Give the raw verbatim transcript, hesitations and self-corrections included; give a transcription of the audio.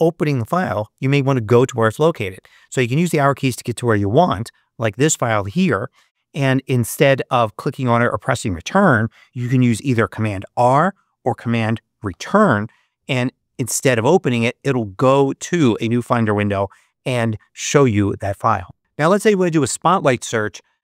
opening the file, you may want to go to where it's located. So you can use the arrow keys to get to where you want, like this file here. And instead of clicking on it or pressing return, you can use either Command R or Command return. And instead of opening it, it'll go to a new Finder window and show you that file. Now, let's say we want to do a spotlight search